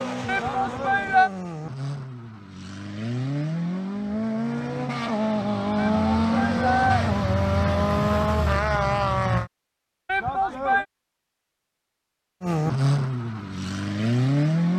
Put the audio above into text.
(no speech)